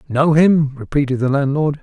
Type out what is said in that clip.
"Know him?" repeated the landlord.